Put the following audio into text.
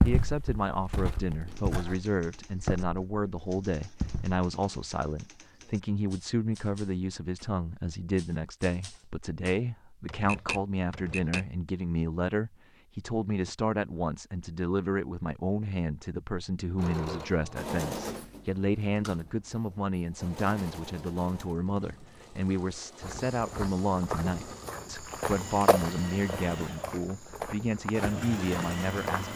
He accepted my offer of dinner, but was reserved and said not a word the whole day, and I was also silent, thinking he would soon recover the use of his tongue as he did the next day. But today, the Count called me after dinner, and giving me a letter, he told me to start at once and to deliver it with my own hand to the person to whom it was addressed at Venice. He had laid hands on a good sum of money and some diamonds which had belonged to her mother, and we were to set out for Milan tonight. But bottom was a mere gabbling pool. I began to get uneasy at my never asked